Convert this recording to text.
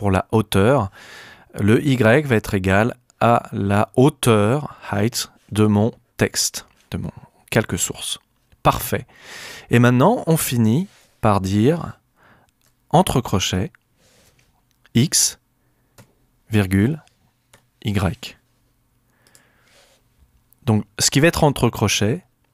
pour la hauteur. Le y va être égal à la hauteur, height, de mon texte, de mon calque source. Parfait. Et maintenant, on finit par dire, entre crochets, x, virgule, y. Donc, ce qui va être entre crochets,